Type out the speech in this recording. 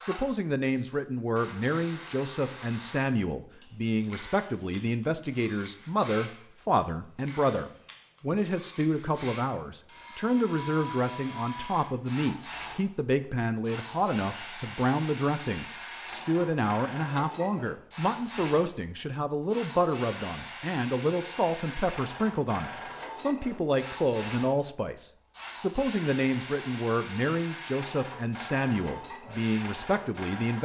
Supposing the names written were Mary, Joseph, and Samuel, being respectively the investigator's mother, father, and brother. When it has stewed a couple of hours, turn the reserve dressing on top of the meat. Keep the bake pan lid hot enough to brown the dressing. Stew it an hour and a half longer. Mutton for roasting should have a little butter rubbed on it and a little salt and pepper sprinkled on it. Some people like cloves and allspice. Supposing the names written were Mary, Joseph, and Samuel, being respectively the